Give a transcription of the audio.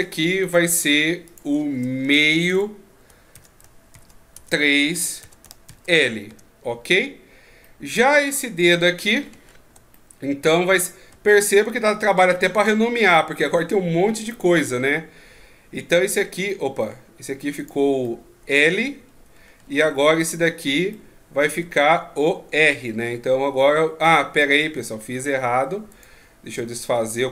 aqui vai ser o meio 3L, ok? Já esse dedo aqui, então perceba que dá trabalho até para renomear, porque agora tem um monte de coisa, né? Então esse aqui, esse aqui ficou L, e agora esse daqui vai ficar o R, né? Então agora, pera aí, pessoal, fiz errado. Deixa eu desfazer